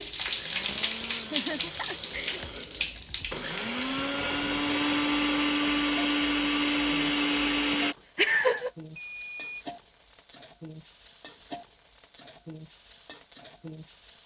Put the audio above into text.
(no speech)